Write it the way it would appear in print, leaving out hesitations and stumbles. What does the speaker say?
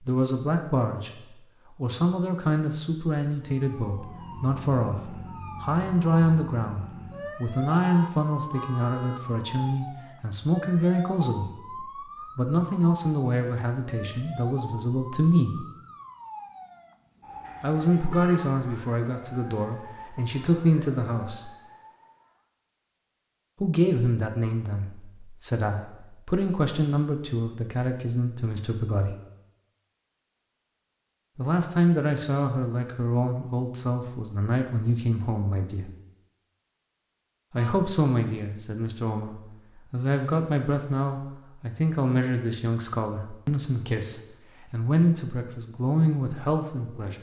There was a black barge, or some other kind of superannuated boat, not far off, high and dry on the ground, with an iron funnel sticking out of it for a chimney, and smoking very cosily, but nothing else in the way of a habitation that was visible to me. I was in Pagadi's arms before I got to the door, and she took me into the house. "Who gave him that name, then?" said I, putting question number 2 of the catechism to Mr. Pagadi. "The last time that I saw her like her own old self was the night when you came home, my dear." "I hope so, my dear," said Mr. Omer. "As I have got my breath now, I think I'll measure this young scholar." Innocent kiss, and went into breakfast glowing with health and pleasure.